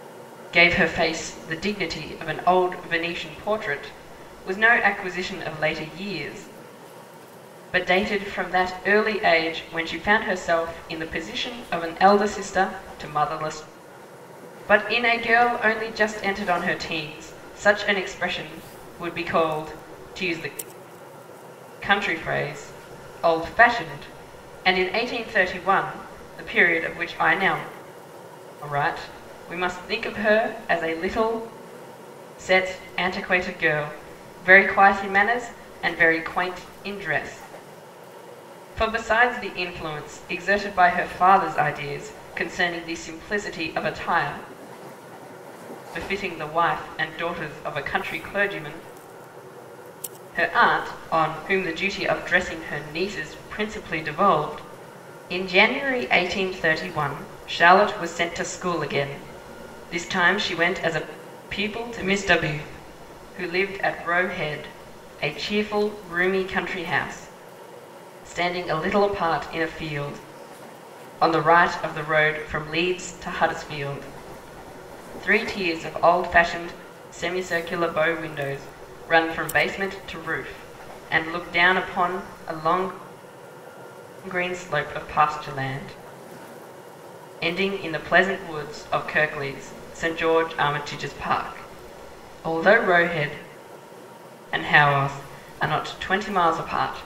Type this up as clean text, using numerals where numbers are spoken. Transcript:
gave her face the dignity of an old Venetian portrait, was no acquisition of later years, but dated from that early age when she found herself in the position of an elder sister to motherless. But in a girl only just entered on her teens, such an expression would be called, to use the country phrase, old-fashioned, and in 1831, the period of which I now write, we must think of her as a little, set, antiquated girl, very quiet in manners and very quaint in dress. For besides the influence exerted by her father's ideas concerning the simplicity of attire, befitting the wife and daughters of a country clergyman, her aunt, on whom the duty of dressing her nieces principally devolved, in January 1831, Charlotte was sent to school again. This time she went as a pupil to Miss W., who lived at Roe Head, a cheerful, roomy country house, standing a little apart in a field, on the right of the road from Leeds to Huddersfield. 3 tiers of old-fashioned, semicircular bow windows run from basement to roof, and look down upon a long green slope of pasture land, ending in the pleasant woods of Kirklees, St George Armitage's Park. Although Roe Head and Haworth are not 20 miles apart,